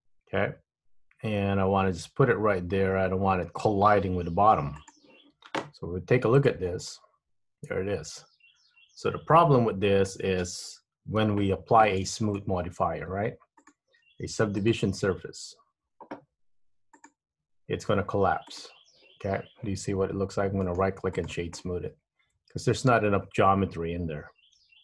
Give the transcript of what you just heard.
Okay. And I want to just put it right there. I don't want it colliding with the bottom. So we'll take a look at this. There it is. So the problem with this is when we apply a smooth modifier, right? A subdivision surface, it's going to collapse. Okay. Do you see what it looks like? I'm going to right click and shade smooth it because there's not enough geometry in there.